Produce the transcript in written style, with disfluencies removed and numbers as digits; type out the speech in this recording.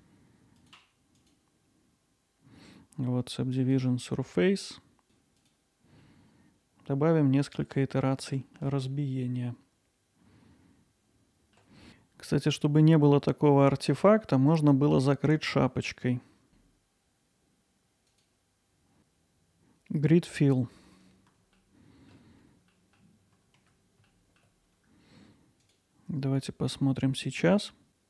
Вот Subdivision Surface. Добавим несколько итераций разбиения. Кстати, чтобы не было такого артефакта, можно было закрыть шапочкой. Grid Fill. Давайте посмотрим сейчас.